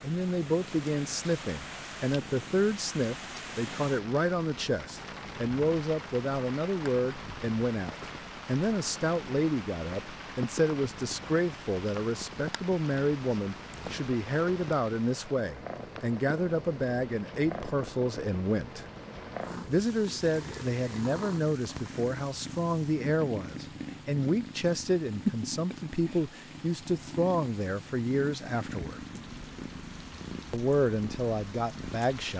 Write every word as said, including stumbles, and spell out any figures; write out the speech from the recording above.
And then they both began sniffing, and at the third sniff, they caught it right on the chest, and rose up without another word and went out. And then a stout lady got up and said it was disgraceful that a respectable married woman should be harried about in this way, and gathered up a bag and eight parcels and went. Visitors said they had never noticed before how strong the air was, and weak-chested and consumptive people used to throng there for years afterward. A word until I'd got bag shot.